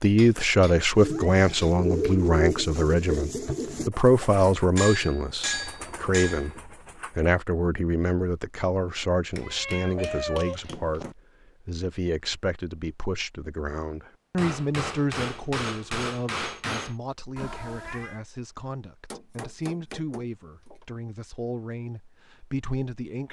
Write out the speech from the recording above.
The youth shot a swift glance along the blue ranks of the regiment. The profiles were motionless, craven, and afterward he remembered that the color sergeant was standing with his legs apart, as if he expected to be pushed to the ground. Henry's ministers and courtiers were of as motley a character as his conduct, and seemed to waver, during this whole reign, between the